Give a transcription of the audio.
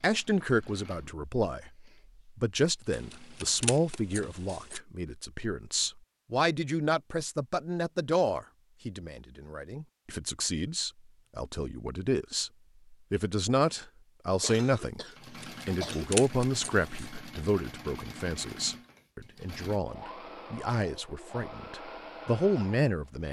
Ashton-Kirk was about to reply, but just then the small figure of Locke made its appearance. "Why did you not press the button at the door?" he demanded in writing. "If it succeeds, I'll tell you what it is. If it does not, I'll say nothing, and it will go upon the scrap heap devoted to broken fancies." And drawn, the eyes were frightened. The whole manner of the man